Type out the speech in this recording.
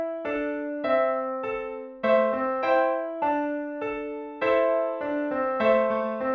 (no speech)